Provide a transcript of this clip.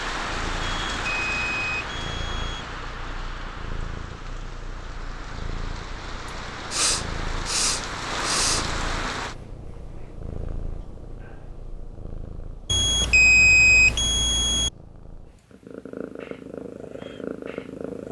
(no speech)